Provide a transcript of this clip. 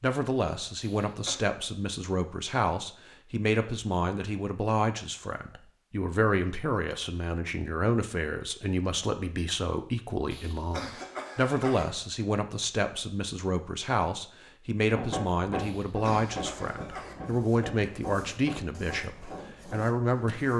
Nevertheless, as he went up the steps of Mrs. Roper's house, he made up his mind that he would oblige his friend. "You are very imperious in managing your own affairs, and you must let me be so equally in mine." Nevertheless, as he went up the steps of Mrs. Roper's house, he made up his mind that he would oblige his friend. They were going to make the archdeacon a bishop, and I remember hearing